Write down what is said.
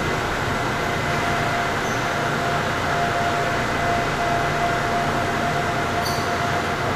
(no speech)